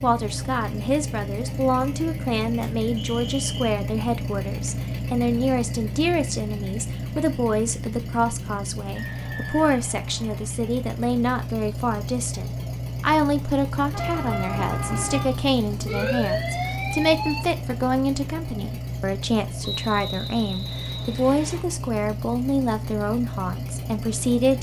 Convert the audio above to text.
Walter Scott and his brothers belonged to a clan that made George's Square their headquarters, and their nearest and dearest enemies were the boys of the Cross Causeway, the poorer section of the city that lay not very far distant. I only put a cocked hat on their heads and stick a cane into their hands, to make them fit for going into company. For a chance to try their aim, the boys of the square boldly left their own haunts and proceeded